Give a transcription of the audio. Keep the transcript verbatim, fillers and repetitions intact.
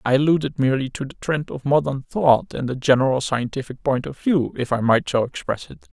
I alluded merely to the trend of modern thought and the general scientific point of view, if I might so express it.